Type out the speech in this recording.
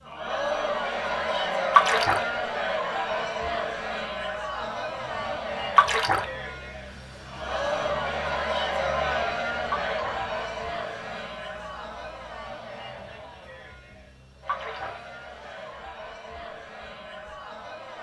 (no speech)